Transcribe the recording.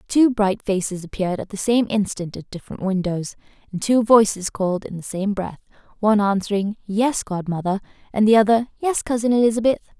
2 bright faces appeared at the same instant at different windows, and 2 voices called in the same breath, one answering, "Yes, godmother," and the other, "Yes, cousin Elizabeth."